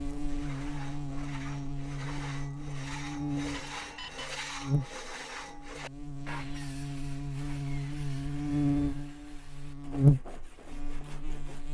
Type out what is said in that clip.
(no speech)